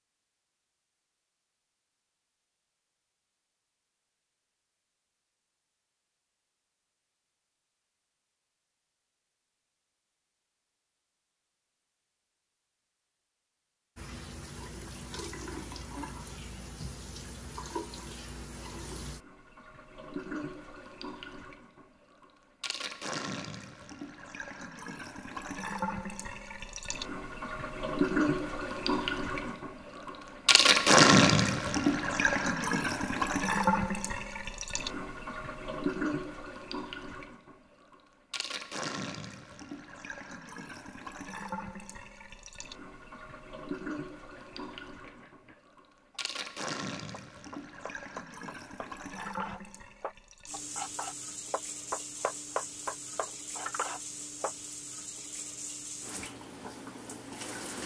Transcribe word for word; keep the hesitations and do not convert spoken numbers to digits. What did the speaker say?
(no speech)